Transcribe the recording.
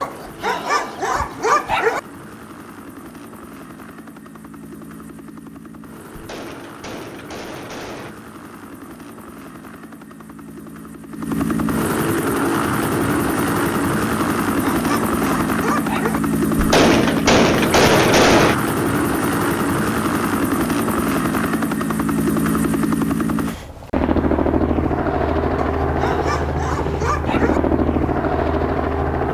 (no speech)